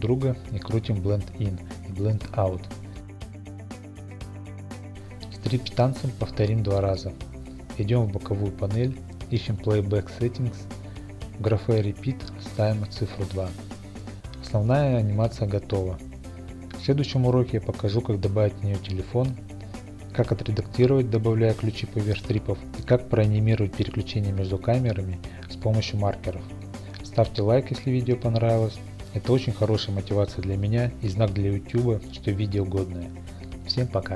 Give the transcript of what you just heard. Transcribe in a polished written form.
друга и крутим Blend In и Blend Out. Стрип с танцем повторим 2 раза. Идем в боковую панель, ищем Playback Settings, в графе Repeat ставим цифру 2. Основная анимация готова. В следующем уроке я покажу, как добавить в нее телефон, как отредактировать, добавляя ключи поверх стрипов, и как проанимировать переключение между камерами с помощью маркеров. Ставьте лайк, если видео понравилось. Это очень хорошая мотивация для меня и знак для YouTube, что видео годное. Всем пока!